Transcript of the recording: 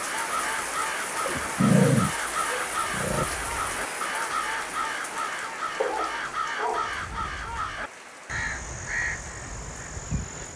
(no speech)